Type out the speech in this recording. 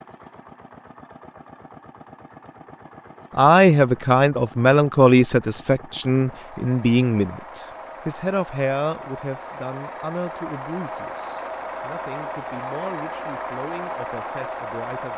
I have a kind of melancholy satisfaction in being Minute. His head of hair would have done honor to a Brutus. Nothing could be more richly flowing or possess a brighter